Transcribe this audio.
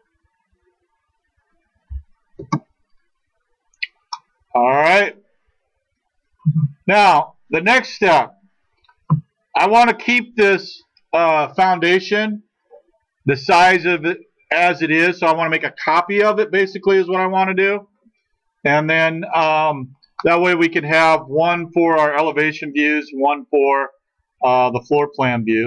Alright. Now, the next step. I want to keep this foundation the size of it as it is, so I want to make a copy of it, basically, is what I want to do. And then that way we can have one for our elevation views, one for the floor plan view.